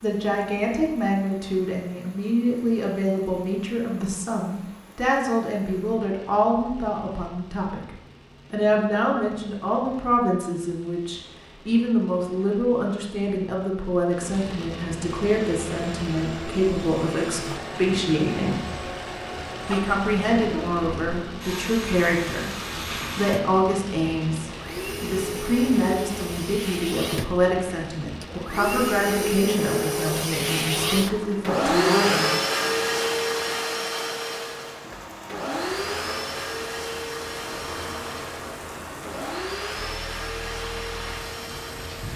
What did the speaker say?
The gigantic magnitude and the immediately available nature of the sun dazzled and bewildered all who thought upon the topic. And I have now mentioned all the provinces in which even the most liberal understanding of the poetic sentiment has declared this sentiment capable of expatiating. We comprehended, moreover, the true character, the august aims, the supreme majesty and dignity of the poetic sentiment, the proper gratification of the sentiment is instinctively felt toward it.